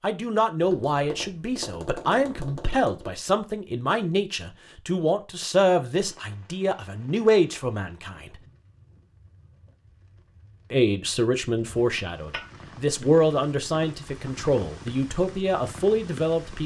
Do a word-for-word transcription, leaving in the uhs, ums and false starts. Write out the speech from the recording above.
I do not know why it should be so, but I am compelled by something in my nature to want to serve this idea of a new age for mankind. Age, Sir Richmond foreshadowed. This world under scientific control, the utopia of fully developed people